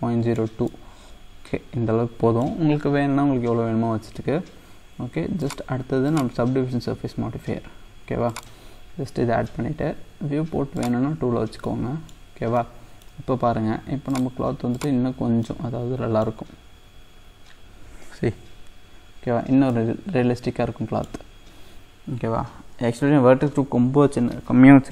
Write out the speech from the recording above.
0.02. Okay, இந்த அளவுக்கு போதும். உங்களுக்கு வேணும்னா உங்களுக்கு எவ்வளோ வேணுமோ வச்சுட்டுக்கு. ஓகே, ஜஸ்ட் அடுத்தது நம்ம சப்டிவிஷன் சர்ஃபேஸ் மாடிஃபையர். ஓகேவா, ஜஸ்ட் இதை ஆட் பண்ணிவிட்டு வியூ போர்ட் வேணும்னா டூவில் வச்சுக்கோங்க. ஓகேவா, இப்போ பாருங்கள், இப்போ நம்ம கிளாத் வந்துட்டு இன்னும் கொஞ்சம் அதாவது நல்லாயிருக்கும். சரி, ஓகேவா, இன்னும் ரியலிஸ்டிக்காக இருக்கும் கிளாத். ஓகேவா, ஆக்சுவலி வெர்டெக்ஸ் 2 ரொம்ப கம்மியாக வச்சு